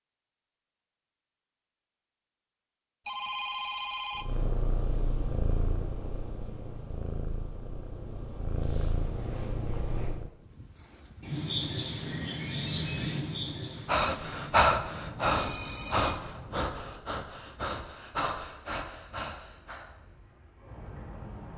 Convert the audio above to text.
(no speech)